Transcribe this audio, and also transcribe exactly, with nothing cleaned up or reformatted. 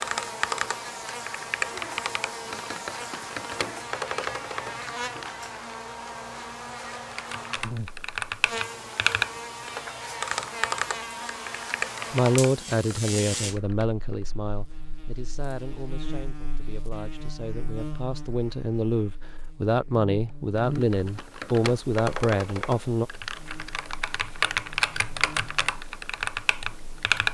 My lord, added Henrietta with a melancholy smile, it is sad and almost shameful to be obliged to say that we have passed the winter in the Louvre, without money, without linen, almost without bread, and often not...